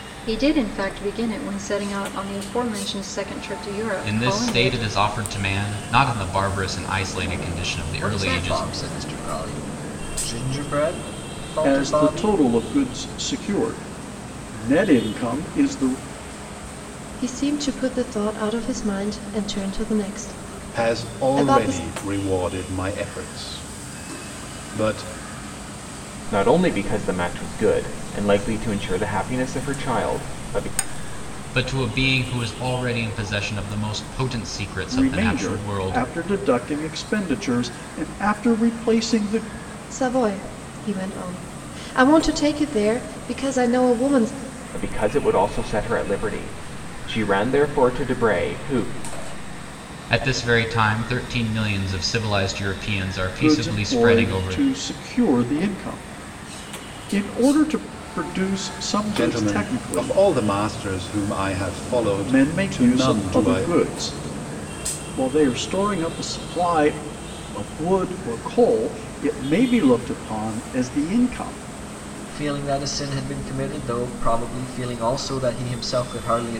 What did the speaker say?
He did in fact begin it when setting out on the aforementioned second trip to Europe. In this state it is offered to man, not in the barbarous and isolated condition of the early ages. Said Mr. Crowley. Gingerbread? As the total of goods secured. Net income is the... He seemed to put the thought out of his mind and turned to the next. Has already rewarded my efforts. But... not only because the match was good, and likely to ensure the happiness of her child, but to a being who is already in possession of the most potent secrets of the natural world. After deducting expenditures, and after replacing the... Savoy, he went on. I want to take you there, because I know a woman's... but because it would also set her at liberty. She ran therefore to Debray, who... At this very time, 13 millions of civilized Europeans are peaceably spreading over... to secure the income. In order to produce some goods technically... of all the masters whom I have followed, men make use of other goods. While they are storing up a supply of wood or coal, it may be looked upon as the income. Feeling that a sin had been committed, though probably feeling also that he himself could hardly